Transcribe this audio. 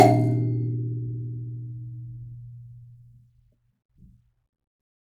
(no speech)